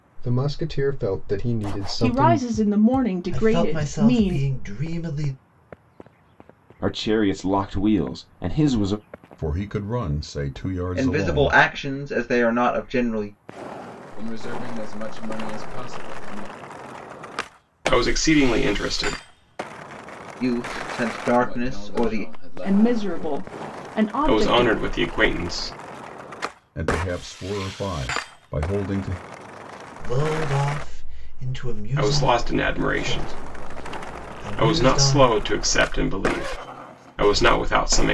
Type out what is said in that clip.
The Musketeer felt that he needed something. He rises in the morning, degraded, I felt myself being dreamily... Our chariots locked wheels, and his was a... For he could run, say, 2 yards along. Invisible actions, as they are not of generally... In reserving as much money as possible. I was exceedingly interested. Youth, sense darkness, or the... And miserable. I was honored with the acquaintance. And perhaps 4 or 5, by holding to... Lulled off into amusement. I was lost in admiration. I was not slow to accept and believe. I was not without some